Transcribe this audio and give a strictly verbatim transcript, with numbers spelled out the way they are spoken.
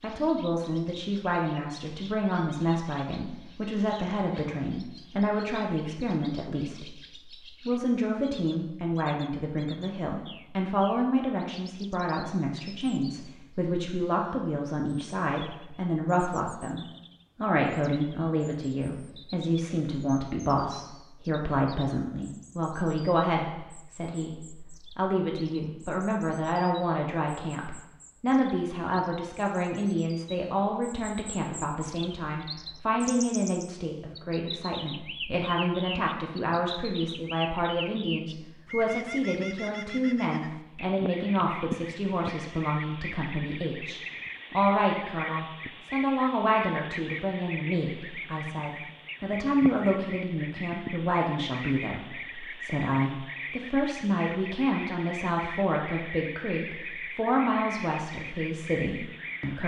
I told Wilson, the chief wagon master, to bring on his mess wagon, which was at the head of the train, and I would try the experiment at least. Wilson drove the team and wagon to the brink of the hill, and following my directions he brought out some extra chains, with which we locked the wheels on each side, and then rough-locked them. "All right, Cody, I'll leave it to you, as you seem to want to be boss," he replied pleasantly. "Well, Cody, go ahead," said he. "I'll leave it to you, but remember that I don't want a dry camp." None of these, however, discovering Indians, they all returned to camp about the same time, finding it in a state of great excitement, it having been attacked a few hours previously by a party of Indians, who had succeeded in killing two men and in making off with sixty horses belonging to Company H. "All right, Colonel, send along a wagon or two to bring in the meat," I said. "By the time you are located in your camp, your wagon shall be there," said I. The first night we camped on the South Fork of Big Creek, four miles west of Hays City.